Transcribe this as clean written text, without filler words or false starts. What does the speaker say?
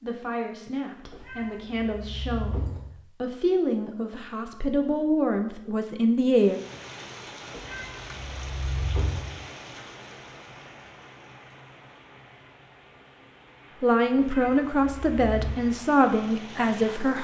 The fire snapped and the candles shone. A feeling of hospitable warmth was in the air. Lying prone across the bed and sobbing as if her